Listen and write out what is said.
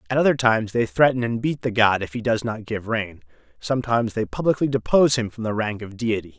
At other times, they threaten and beat the god if he does not give rain. Sometimes they publicly depose him from the rank of deity.